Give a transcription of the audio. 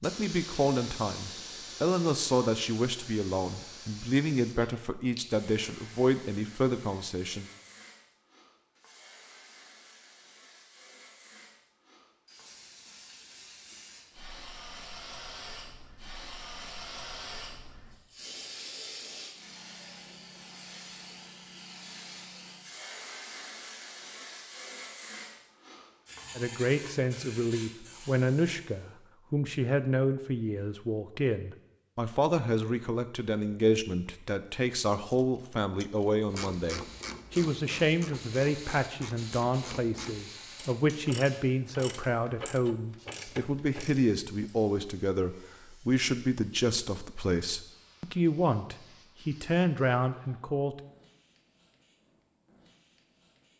Let me be cold in time." Elinor saw that she wished to be alone, and believing it better for each that they should avoid any further conversation, had a great sense of relief when Anushka, whom she had known for years, walked in. "My father has recollected an engagement that takes our whole family away on Monday." She was ashamed of the very patches and darned places of which she had been so proud at home. "It would be hideous to be always together. We should be the jest of the place." "What do you want?" He turned round and caught